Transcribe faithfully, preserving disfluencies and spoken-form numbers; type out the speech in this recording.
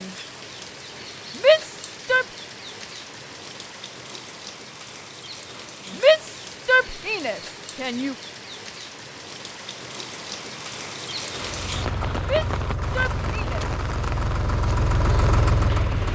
Mister Mister Penis, can you... Mister Penis!